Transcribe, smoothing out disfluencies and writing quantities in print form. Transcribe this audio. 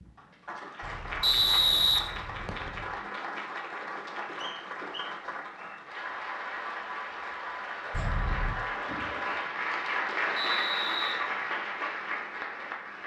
(no speech)